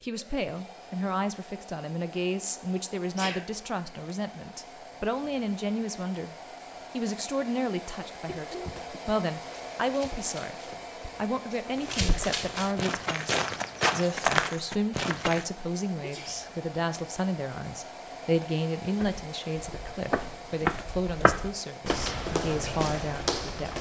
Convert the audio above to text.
He was pale, and her eyes were fixed on him in a gaze in which there was neither distrust nor resentment, but only an ingenuous wonder. He was extraordinarily touched by her. "Well, then, I won't be sorry. I won't regret anything except that our goods passed," as if, after a swim through bright opposing waves, with a dazzle of sun in their eyes, they had gained an inlet in the shades of a cliff, where they could float on the still surface and gaze far down into the depths.